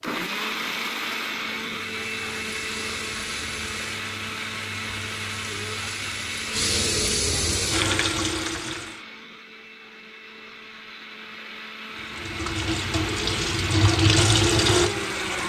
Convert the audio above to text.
(no speech)